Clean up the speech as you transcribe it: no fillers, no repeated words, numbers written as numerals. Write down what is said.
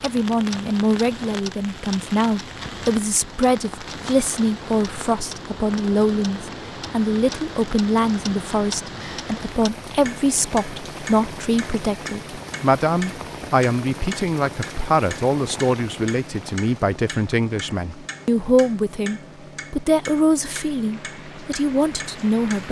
Every morning, and more regularly than it comes now, there was a spread of glistening hoar frost upon the lowlands and the little open lands in the forest, and upon every spot not tree protected. Madame, I am repeating like a parrot all the stories related to me by different Englishmen. He knew home with him, but there arose a feeling that he wanted to know her better.